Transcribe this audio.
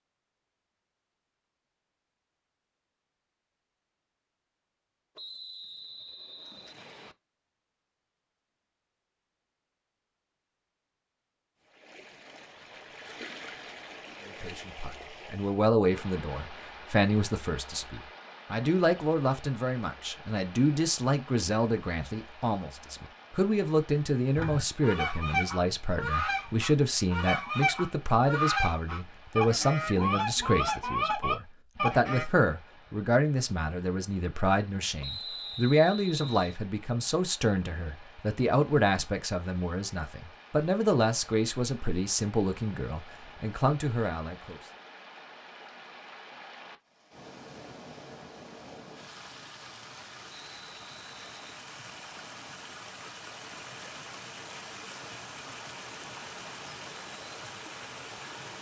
Impatient putt, and were well away from the door. Fanny was the first to speak. "I do like Lord Lufton very much, and I do dislike Griselda Grantly almost as much. Could we have looked into the innermost spirit of him and his life's partner, we should have seen that, mixed with the pride of his poverty, there was some feeling of disgrace that he was poor, but that with her, regarding this matter, there was neither pride nor shame. The realities of life had become so stern to her that the outward aspects of them were as nothing. But nevertheless Grace was a pretty, simple-looking girl, and clung to her ally closely.